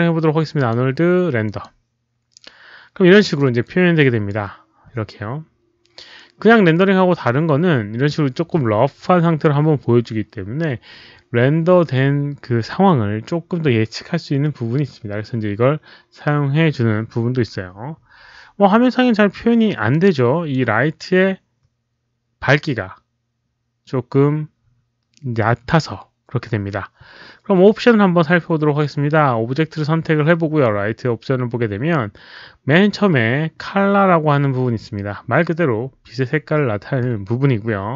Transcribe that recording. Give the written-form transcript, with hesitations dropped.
해보도록 하겠습니다. 아놀드 렌더. 그럼 이런 식으로 이제 표현이 되게 됩니다. 이렇게요. 그냥 렌더링하고 다른 거는 이런 식으로 조금 러프한 상태로 한번 보여주기 때문에 렌더된 그 상황을 조금 더 예측할 수 있는 부분이 있습니다. 그래서 이제 이걸 사용해 주는 부분도 있어요. 화면상에 잘 표현이 안 되죠. 이 라이트의 밝기가 조금 얕아서 그렇게 됩니다. 그럼 옵션을 한번 살펴보도록 하겠습니다. 오브젝트를 선택을 해보고요. 라이트 옵션을 보게 되면 맨 처음에 컬러라고 하는 부분이 있습니다. 말 그대로 빛의 색깔을 나타내는 부분이고요.